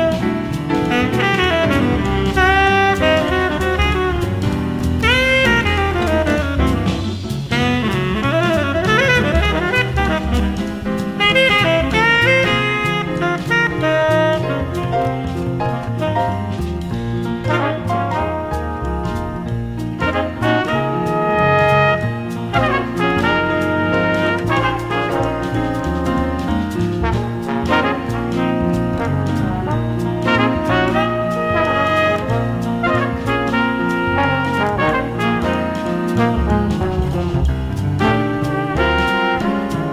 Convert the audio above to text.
(no speech)